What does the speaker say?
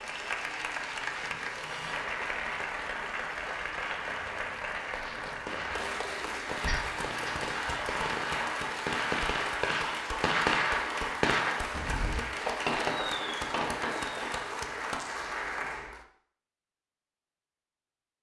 (no speech)